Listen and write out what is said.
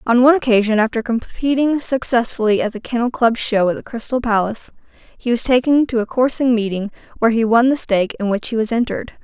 On one occasion, after competing successfully at the Kennel Club show at the Crystal Palace, he was taken to a coursing meeting where he won the stake in which he was entered.